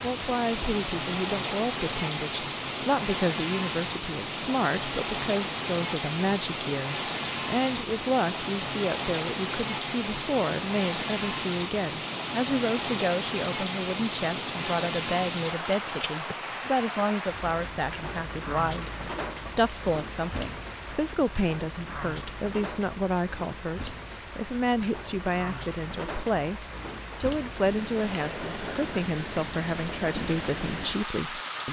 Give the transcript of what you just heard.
That's why I pity people who don't go up to Cambridge. Not because the university is smart, but because those are the magic years. And, with luck, you see up there what you couldn't see before and mayn't ever see again. As we rose to go, she opened her wooden chest and brought out a bag made of bed ticking, about as long as a flour sack and half as wide, stuffed full of something. Physical pain doesn't hurt, at least not what I call hurt. If a man hits you by accident or play, Dillard fled into a hansom, cursing himself for having tried to do the thing cheaply.